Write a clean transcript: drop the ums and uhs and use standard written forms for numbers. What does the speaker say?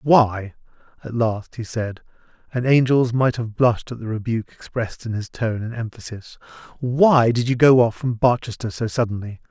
"Why?" at last he said, and angels might have blushed at the rebuke expressed in his tone and emphasis. "Why did you go off from Barchester so suddenly?